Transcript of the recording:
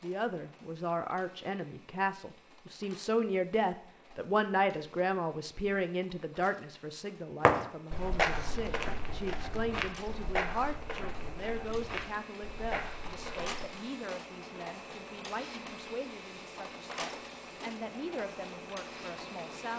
The other was our arch enemy, Castle, who seemed so near death that one night as Grandma was peering into the darkness for signal lights from the homes of the sick, she exclaimed impulsively, "Hark, children, there goes the Catholic bell." The state that neither of these men could be lightly persuaded into such a step, and that neither of them would work for a small salary,